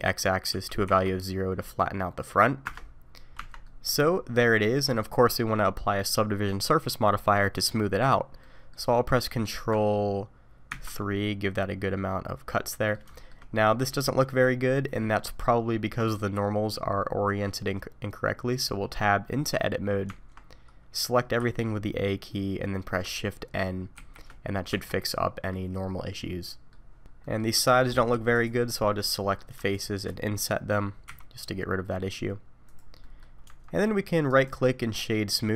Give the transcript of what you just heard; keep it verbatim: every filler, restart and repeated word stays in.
x-axis to a value of zero to flatten out the front. So there it is, and of course we want to apply a subdivision surface modifier to smooth it out. So I'll press control three, give that a good amount of cuts there. Now this doesn't look very good, and that's probably because the normals are oriented inc incorrectly, so we'll tab into edit mode, select everything with the A key, and then press shift N, and that should fix up any normal issues. And these sides don't look very good, so I'll just select the faces and inset them just to get rid of that issue. And then we can right click and shade smooth.